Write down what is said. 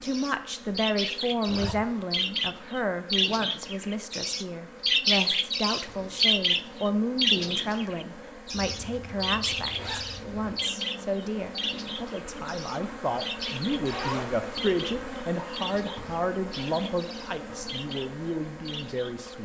Too much the very form resembling of her who once was mistress here, lest doubtful shade, or moonbeam trembling, might take her aspect, once so dear. All the time I thought you were being a frigid and hard-hearted lump of ice. You were really being very sweet.